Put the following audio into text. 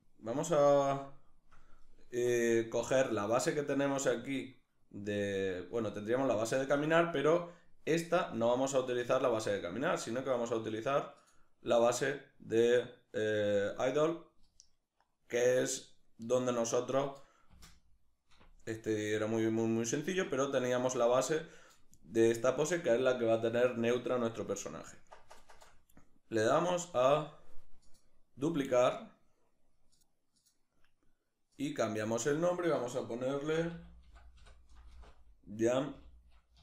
Vamos a coger la base que tenemos aquí de... Bueno, tendríamos la base de caminar, pero esta no vamos a utilizar la base de caminar, sino que vamos a utilizar la base de idle, que es donde nosotros... era muy sencillo, pero teníamos la base de esta pose, que es la que va a tener neutra nuestro personaje. Le damos a duplicar y cambiamos el nombre y vamos a ponerle Jam